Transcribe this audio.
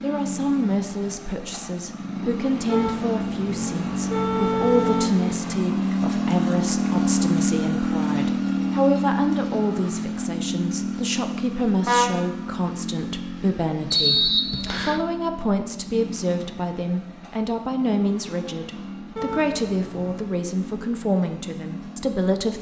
There are some merciless purchasers who contend for a few cents with all the tenacity of avarice, obstinacy, and pride. However, under all these vexations, the shopkeeper must show constant urbanity. The following are points to be observed by them, and are by no means rigid. The greater, therefore, the reason for conforming to them. Stability of